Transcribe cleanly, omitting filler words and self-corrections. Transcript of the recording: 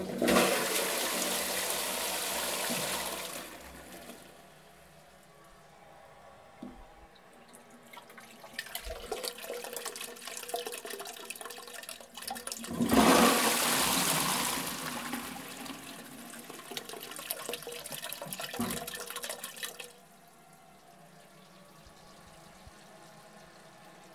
(no speech)